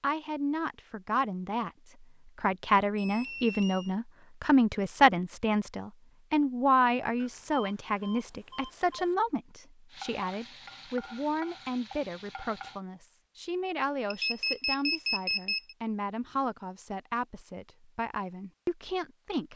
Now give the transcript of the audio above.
"I had not forgotten that," cried Katerina Ivanovna, coming to a sudden standstill. "And why are you so antagonistic at such a moment?" she added, with warm and bitter reproachfulness. She made Alyosha sit down beside her, and Madame Hohlakov sat opposite by Ivan. "You can't think